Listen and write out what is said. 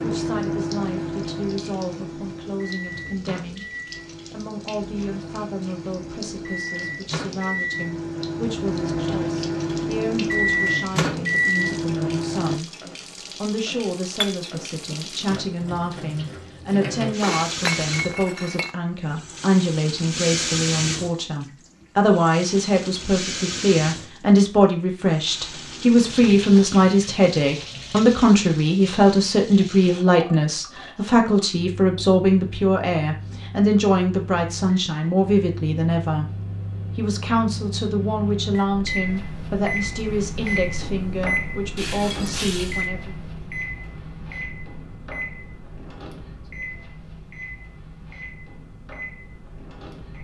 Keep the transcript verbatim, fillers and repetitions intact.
Which side of his life did he resolve upon closing and condemning? Among all the unfathomable precipices which surrounded him, which was his choice? The errant boats were shining in the beautiful morning sun. On the shore the sailors were sitting, chatting and laughing, and at ten yards from them the boat was at anchor, undulating gracefully on the water. Otherwise his head was perfectly clear, and his body refreshed. He was free from the slightest headache. On the contrary, he felt a certain degree of lightness, a faculty for absorbing the pure air, and enjoying the bright sunshine more vividly than ever. He was counselled to the one which alarmed him by that mysterious index finger which we all perceive whenever